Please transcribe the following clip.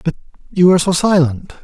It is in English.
But you were so silent.